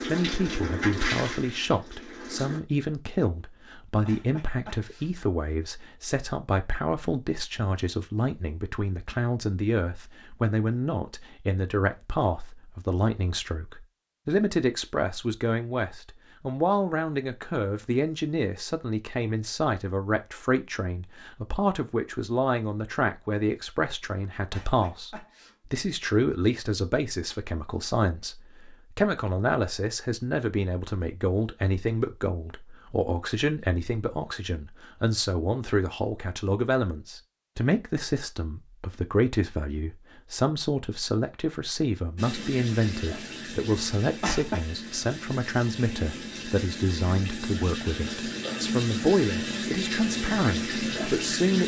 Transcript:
Many people have been powerfully shocked, some even killed, by the impact of ether waves set up by powerful discharges of lightning between the clouds and the Earth when they were not in the direct path of the lightning stroke. The Limited Express was going west, and while rounding a curve, the engineer suddenly came in sight of a wrecked freight train, a part of which was lying on the track where the express train had to pass. This is true at least as a basis for chemical science. Chemical analysis has never been able to make gold anything but gold, or oxygen anything but oxygen, and so on through the whole catalogue of elements. To make the system of the greatest value, some sort of selective receiver must be invented that will select signals sent from a transmitter that is designed to work with it. As from the boiler, it is transparent, but soon